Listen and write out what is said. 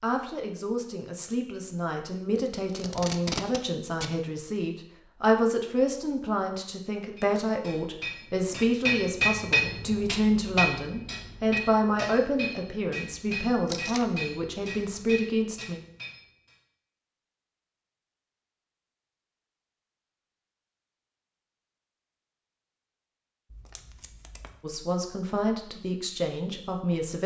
After exhausting a sleepless night in meditating on the intelligence I had received, I was at first inclined to think that I ought, as speedily as possible, to return to London, and by my open appearance repel the calumny which had been spread against me. Was confined to the exchange of mere civilities.